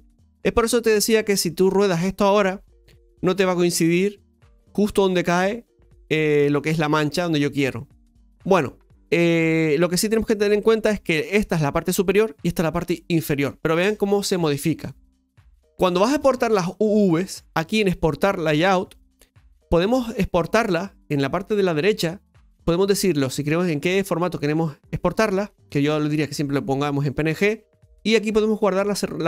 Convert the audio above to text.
Es por eso te decía que si tú ruedas esto ahora, no te va a coincidir justo donde cae lo que es la mancha donde yo quiero. Bueno, lo que sí tenemos que tener en cuenta es que esta es la parte superior y esta es la parte inferior. Pero vean cómo se modifica. Cuando vas a exportar las UVs, aquí en exportar layout, podemos exportarla en la parte de la derecha. Podemos decirlo, si queremos en qué formato queremos exportarla, que yo le diría que siempre lo pongamos en PNG. Y aquí podemos guardar las